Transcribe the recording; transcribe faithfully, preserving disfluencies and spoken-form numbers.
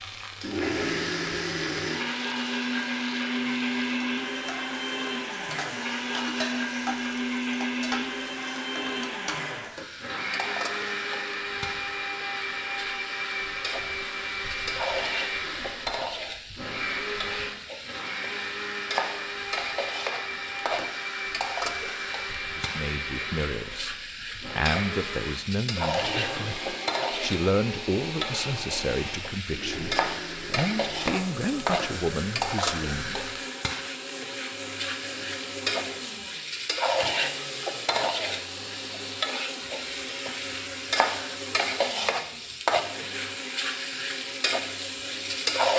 Made with mirrors, and that there was no need to fight. She learned all that was necessary to conviction, and, being very much a woman, resumed.